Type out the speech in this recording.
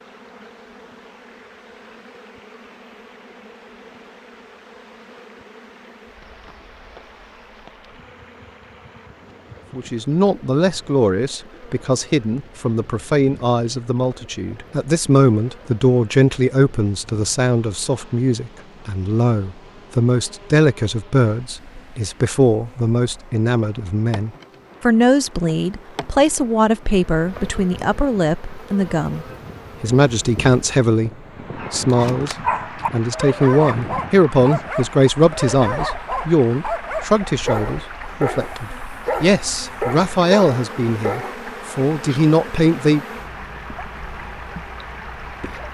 Which is not the less glorious because hidden from the profane eyes of the multitude. At this moment the door gently opens to the sound of soft music, and lo, the most delicate of birds is before the most enamoured of men. For nosebleed, place a wad of paper between the upper lip and the gum. His Majesty counts heavily, smiles, and is taking wine. Hereupon His Grace rubbed his eyes, yawned, shrugged his shoulders, reflected. Yes, Raphael has been here, for did he not paint the...